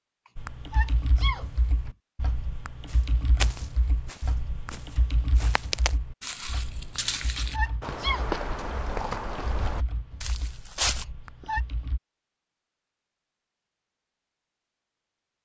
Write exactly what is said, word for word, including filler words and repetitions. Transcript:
(no speech)